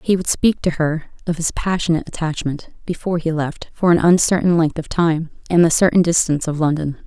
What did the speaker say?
He would speak to her of his passionate attachment before he left for an uncertain length of time and the certain distance of London.